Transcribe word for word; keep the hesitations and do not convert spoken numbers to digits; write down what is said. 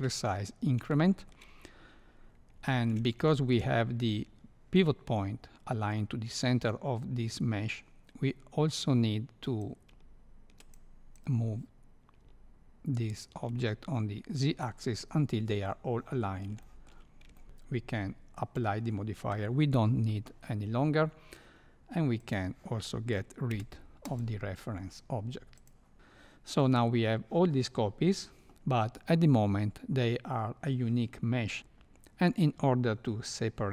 the size increment. And because we have the pivot point aligned to the center of this mesh, we also need to move this object on the z-axis until they are all aligned. We can apply the modifier we don't need any longer, and we can also get rid of the reference object. So now we have all these copies, but at the moment they are a unique mesh, and in order to separate